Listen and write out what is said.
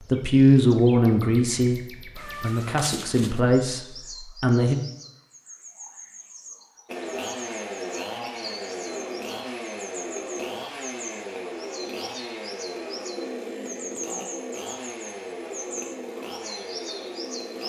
The pews are worn and greasy, and the cassock's in place, and the